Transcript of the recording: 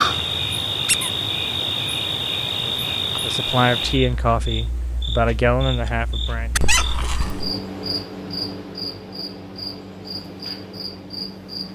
A supply of tea and coffee, about 1.5 gallons of brandy.